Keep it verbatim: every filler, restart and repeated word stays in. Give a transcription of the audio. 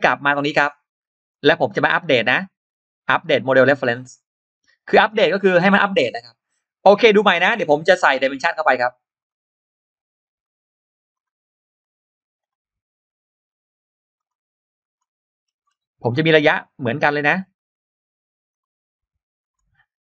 กลับมาตรงนี้ครับและผมจะมาอัปเดตนะอัปเดต model reference คืออัปเดตก็คือให้มันอัปเดตนะครับโอเคดูใหม่นะเดี๋ยวผมจะใส่ dimension เข้าไปครับผมจะมีระยะเหมือนกันเลยนะ